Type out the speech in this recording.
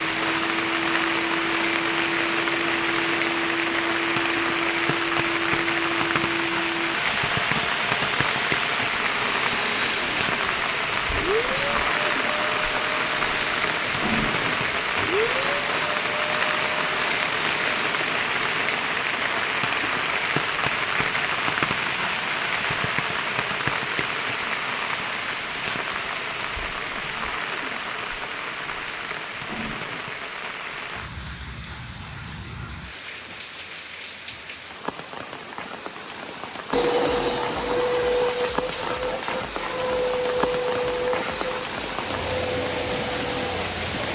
(no speech)